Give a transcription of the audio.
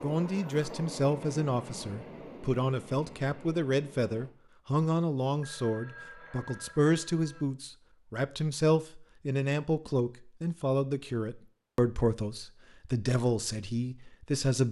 Gondy dressed himself as an officer, put on a felt cap with a red feather, hung on a long sword, buckled spurs to his boots, wrapped himself in an ample cloak, and followed the curate. Lord Porthos, "The devil," said he, "this has a